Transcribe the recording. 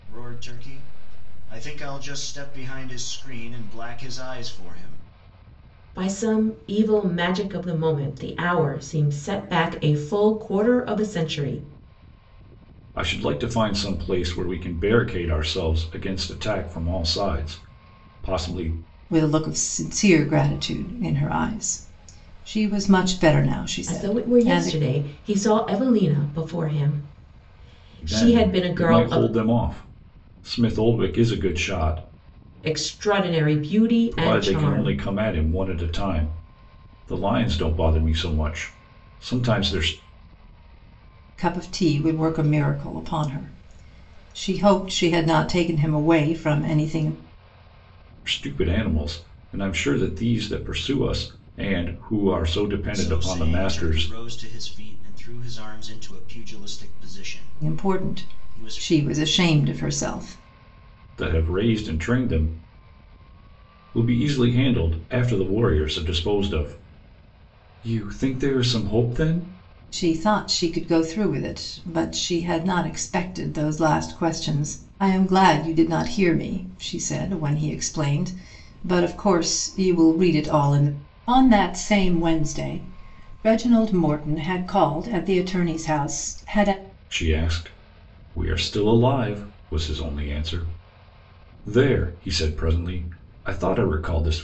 roared Turkey. "I think I'll just step behind his screen and black his eyes for him." By some evil magic of the moment, the hour seemed set back a full quarter of a century. "I should like to find some place where we can barricade ourselves against attack from all sides. Possibly," with a look of sincere gratitude in her eyes. She was much better now, she said. As though it were yesterday, he saw Evelina before him. She had been a girl might hold them off. Smith Oldwick is a good shot. Extraordinary beauty and charm. They can only come at him one at a time. The lions don't bother me so much. Sometimes there's... A cup of tea would work a miracle upon her. She hoped she had not taken him away from anything. Stupid animals, and I'm sure that these that pursue us and who are so dependent upon the masters... He rose to his feet and threw his arms into a pugilistic position. Important. She was ashamed of herself. That have raised and trained them will be easily handled after the warriors are disposed of. You think there is some hope then? She thought she could go through with it, but she had not expected those last questions. "I am glad you did not hear me," she said when he explained, "but of course you will read it all in the..." On that same Wednesday, Reginald Morton had called at the attorney's house. She asked. "We are still alive," was his only answer. "There," he said presently, "I thought I recalled this